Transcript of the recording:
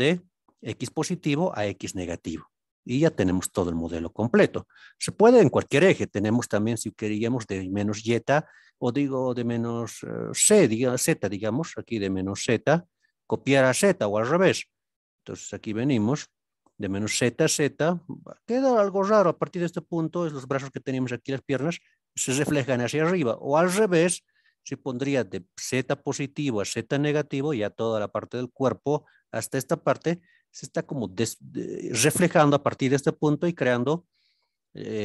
de X positivo a X negativo. Y ya tenemos todo el modelo completo. Se puede en cualquier eje. Tenemos también, si queríamos, de menos yeta, o digo de menos z, digamos, aquí de menos z, copiar a z o al revés. Entonces aquí venimos de menos z a z. Queda algo raro a partir de este punto. Es los brazos que teníamos aquí, las piernas, se reflejan hacia arriba. O al revés, se pondría de z positivo a z negativo, ya toda la parte del cuerpo hasta esta parte se está como reflejando a partir de este punto y creando